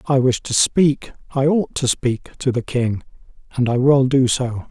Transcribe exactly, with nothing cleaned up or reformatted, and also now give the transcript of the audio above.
I wish to speak, I ought to speak to the king, and I will do so.